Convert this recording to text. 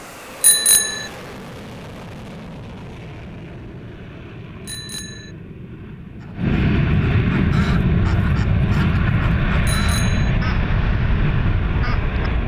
(no speech)